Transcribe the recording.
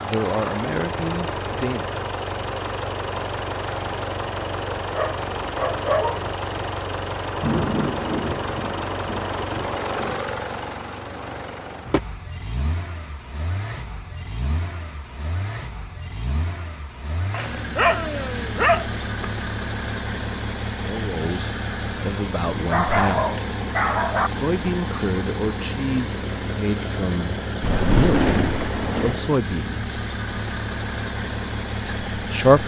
There are American famous. Of about 1 pound. Soybean curd or cheese made from the milk of soybeans. Sharp